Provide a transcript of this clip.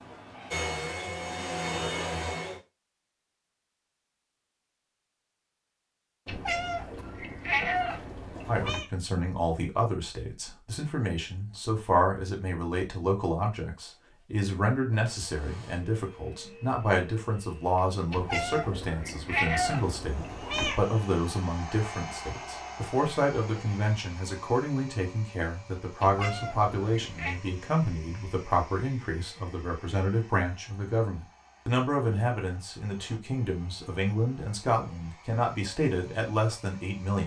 However, concerning all the other states, this information, so far as it may relate to local objects, is rendered necessary and difficult not by a difference of laws and local circumstances within a single state, but of those among different states. The foresight of the Convention has accordingly taken care that the progress of population may be accompanied with a proper increase of the representative branch of the government. The number of inhabitants in the two kingdoms of England and Scotland cannot be stated at less than 8 million.